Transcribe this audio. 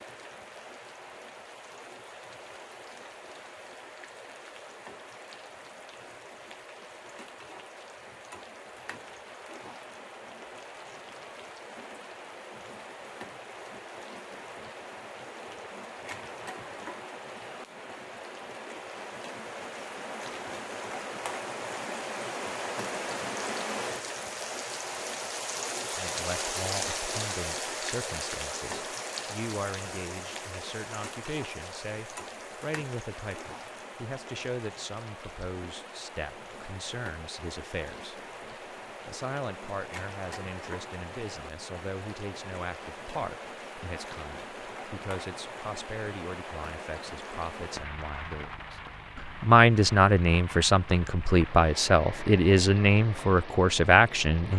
Circumstances. You are engaged in a certain occupation, say, writing with a typewriter. He has to show that some proposed step concerns his affairs. A silent partner has an interest in a business, although he takes no active part in its conduct, because its prosperity or decline affects his profits and liabilities. Mind is not a name for something complete by itself. It is a name for a course of action